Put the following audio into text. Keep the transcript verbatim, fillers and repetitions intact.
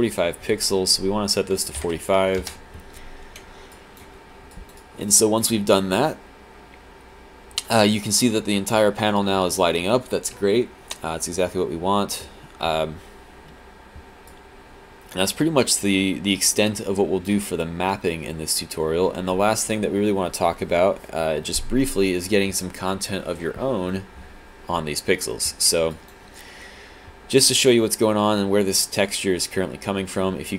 forty-five pixels, so we want to set this to forty-five. And so once we've done that, uh, you can see that the entire panel now is lighting up. That's great. Uh, it's exactly what we want. Um, that's pretty much the, the extent of what we'll do for the mapping in this tutorial. And the last thing that we really want to talk about, uh, just briefly, is getting some content of your own on these pixels. So just to show you what's going on and where this texture is currently coming from, if you